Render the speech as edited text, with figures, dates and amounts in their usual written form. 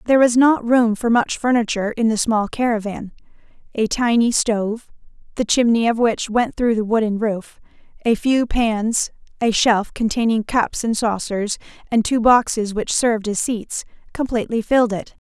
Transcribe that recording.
There was not room for much furniture in the small caravan. A tiny stove, the chimney of which went through the wooden roof, a few pans, a shelf containing cups and saucers, and 2 boxes which served as seats, completely filled it.